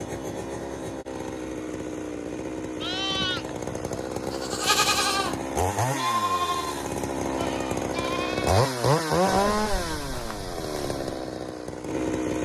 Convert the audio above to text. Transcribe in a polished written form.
(no speech)